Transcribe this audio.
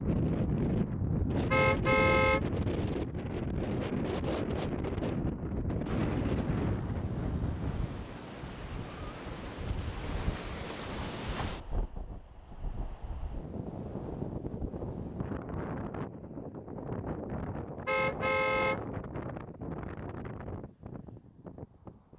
(no speech)